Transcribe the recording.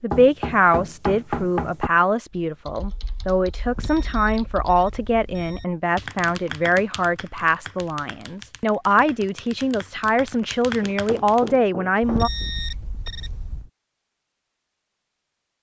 The big house did prove a palace beautiful, though it took some time for all to get in and Beth found it very hard to pass the lions. No, I do, teaching those tiresome children nearly all day when I'm